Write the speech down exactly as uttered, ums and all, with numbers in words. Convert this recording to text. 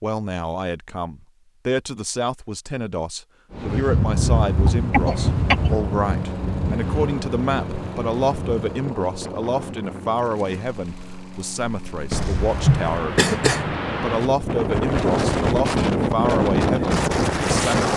Well, now I had come. There to the south was Tenedos, but here at my side was Imbros. All right, and according to the map, but aloft over Imbros, aloft in a faraway heaven, was Samothrace, the watchtower of it. But aloft over Imbros, aloft in a faraway heaven, was Samothrace.